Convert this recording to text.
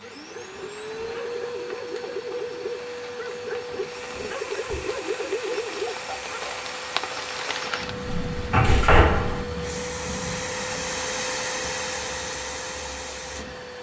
(no speech)